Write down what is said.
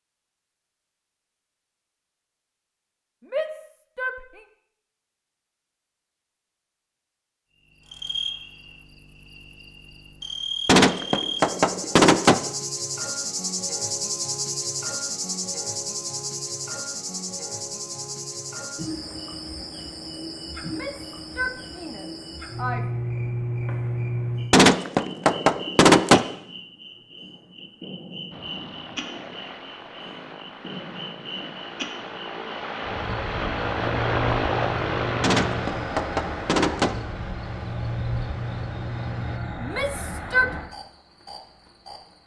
Mr. Pink. Mr. Penis,